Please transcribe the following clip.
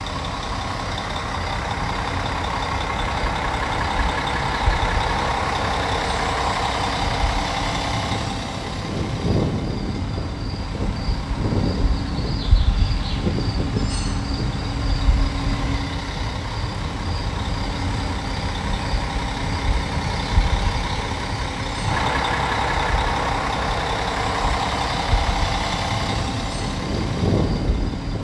(no speech)